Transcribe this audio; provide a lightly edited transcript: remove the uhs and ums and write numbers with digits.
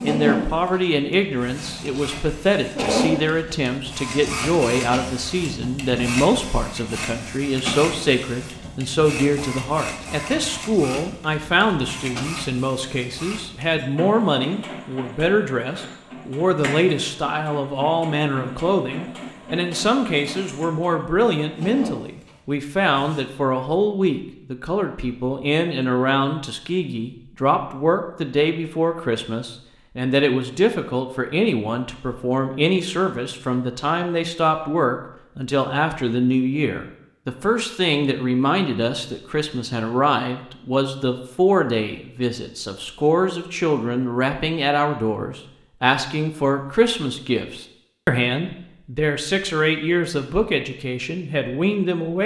In their poverty and ignorance, it was pathetic to see their attempts to get joy out of the season that in most parts of the country is so sacred and so dear to the heart. At this school, I found the students, in most cases, had more money, were better dressed, wore the latest style of all manner of clothing, and in some cases were more brilliant mentally. We found that for a whole week, the colored people in and around Tuskegee dropped work the day before Christmas, and that it was difficult for anyone to perform any service from the time they stopped work until after the New Year. The first thing that reminded us that Christmas had arrived was the 4-day visits of scores of children rapping at our doors, asking for Christmas gifts. On the other hand, their 6 or 8 years of book education had weaned them away